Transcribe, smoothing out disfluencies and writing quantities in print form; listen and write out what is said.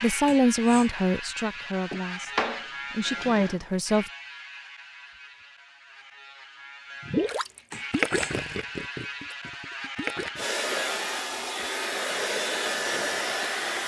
The silence around her struck her at last, and she quieted herself.